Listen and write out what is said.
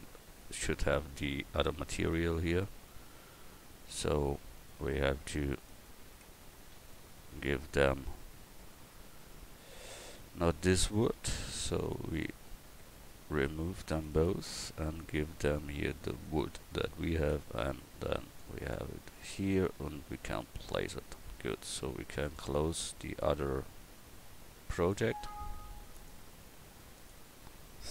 should have the other material here, so we have to give them not this wood, so we remove them both and give them here the wood that we have, and then we have it here and we can place it. Good, so we can close the other project.